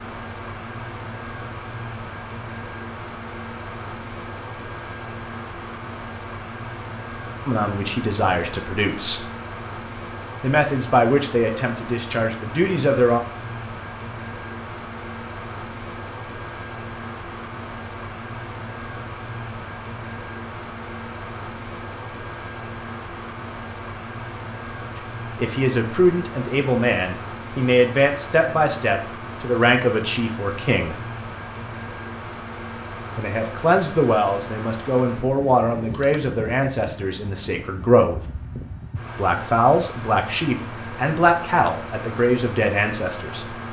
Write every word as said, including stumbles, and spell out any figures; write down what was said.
on which he desires to produce. The methods by which they attempt to discharge the duties of their office If he is a prudent and able man, he may advance step by step to the rank of a chief or king. When they have cleansed the wells, they must go and pour water on the graves of their ancestors in the sacred grove. Black fowls, black sheep, and black cattle at the graves of dead ancestors.